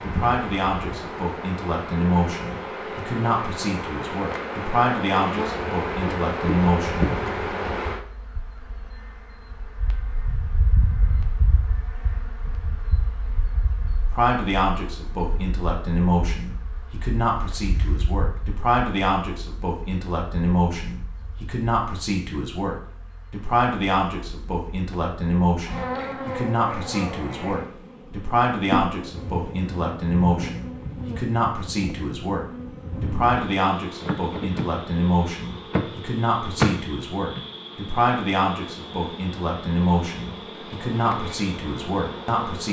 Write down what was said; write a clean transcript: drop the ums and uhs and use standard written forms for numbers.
Deprived of the objects of both intellect and emotion, he could not proceed to his work. Deprived of the objects of both intellect and emotion. Deprived of the objects of both intellect and emotion, he could not proceed to his work. Deprived of the objects of both intellect and emotion, he could not proceed to his work. Deprived of the objects of both intellect and emotion, he could not proceed to his work. Deprived of the objects of both intellect and emotion, he could not proceed to his work. Deprived of the objects of both intellect and emotion, he could not proceed to his work. Deprived of the objects of both intellect and emotion, he could not proceed to his work.